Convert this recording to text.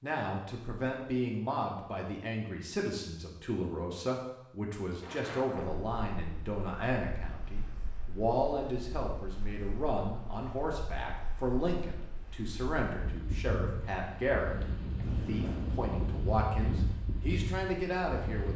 Now, to prevent being mobbed by the angry citizens of Tularosa, which was just over the line in Dona Ana County, Wall and his helpers made a run on horseback for Lincoln to surrender to Sheriff Pat Garrett. The thief, pointing to Watkins, "He's trying to get out of here with